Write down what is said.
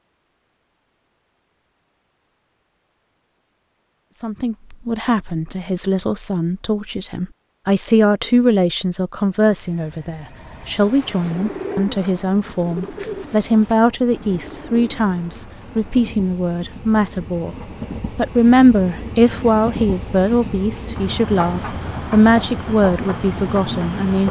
Something would happen to his little son tortured him. I see our two relations are conversing over there. Shall we join them? And to his own form, let him bow to the east 3 times, repeating the word Matabor. But remember, if while he is bird or beast he should laugh, the magic word would be forgotten and the